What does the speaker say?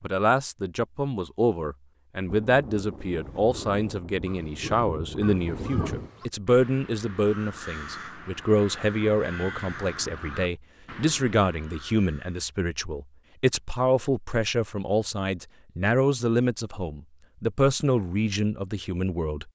But alas, the Jappam was over, and with that disappeared all signs of getting any showers in the near future. Its burden is the burden of things, which grows heavier and more complex every day, disregarding the human and the spiritual. Its powerful pressure from all sides narrows the limits of home, the personal region of the human world.